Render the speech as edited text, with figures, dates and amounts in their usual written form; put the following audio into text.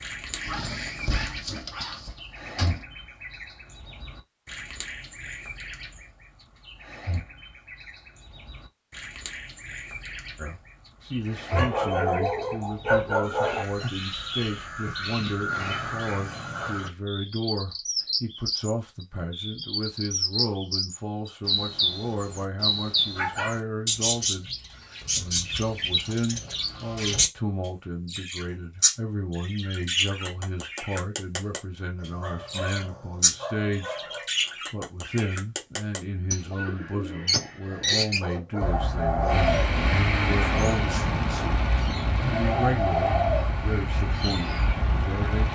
See the sanctuary from the temple is forth in state with wonder and applause to his very door. He puts off the pageant with his robe and falls so much lower by how much he was higher exalted. Of himself within, all is tumult and degraded. Everyone may juggle his part and represent an honest man upon the stage, but within, and in his own bosom, where all may do as they will, there's all discrepancy, and irregular, very disappointed, till they